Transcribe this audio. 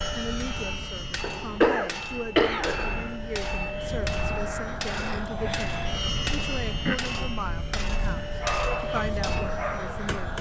and a retail service compared to a day's 30-year commute service was sent down into the town, which lay a quarter of a mile from the house, to find out what was the news.